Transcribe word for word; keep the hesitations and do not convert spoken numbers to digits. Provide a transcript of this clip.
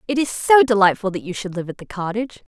It is so delightful that you should live at the cottage.